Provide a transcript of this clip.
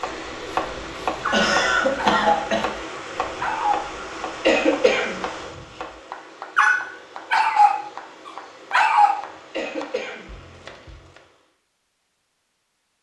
(no speech)